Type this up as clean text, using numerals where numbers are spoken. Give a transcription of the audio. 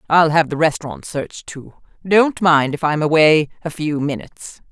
I'll have the restaurant searched too. Don't mind if I'm away a few minutes.